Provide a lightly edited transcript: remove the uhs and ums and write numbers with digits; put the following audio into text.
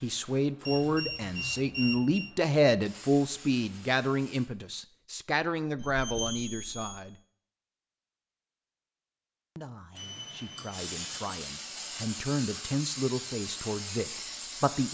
He swayed forward, and Satan leaped ahead at full speed, gathering impetus, scattering the gravel on either side. "And I," she cried in triumph, and turned a tense little face toward Vic. But the